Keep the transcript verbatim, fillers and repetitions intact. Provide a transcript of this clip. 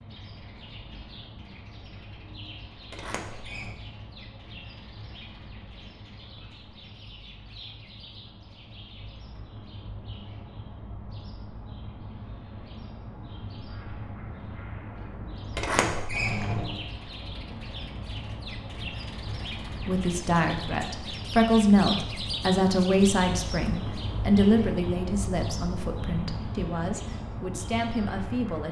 With this dire threat, Freckles knelt, as at a wayside spring, and deliberately laid his lips on the footprint. It was, would stamp him a feeble